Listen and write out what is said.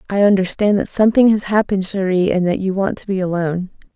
I understand that something has happened, Cherie, and that you want to be alone.